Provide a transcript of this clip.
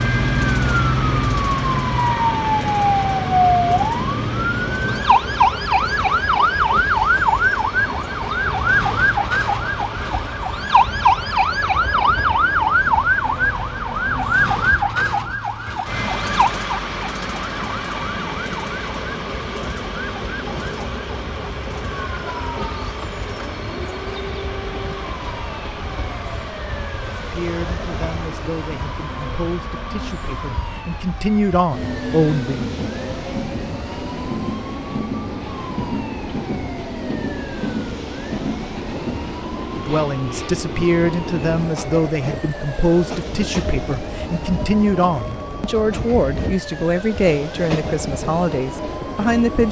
Here Notre Dame as though they had been composed of tissue paper and continued on, only. The dwellings disappeared into them as though they had been composed of tissue paper and continued on. George Ward used to go every day during the Christmas holidays behind the pigeon